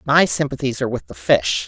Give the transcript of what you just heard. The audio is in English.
My sympathies are with the fish.